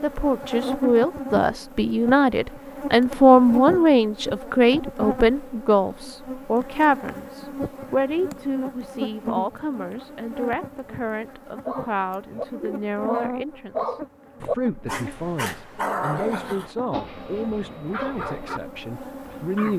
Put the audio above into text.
The porches will thus be united and form one range of great open gulfs or caverns, ready to receive all comers and direct the current of the crowd into the narrower entrance. Fruit that we find, and those fruits are, almost without exception, renewed.